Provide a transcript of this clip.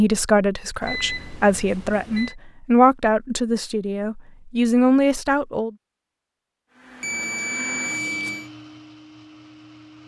He discarded his crutch, as he had threatened, and walked out into the studio, using only a stout old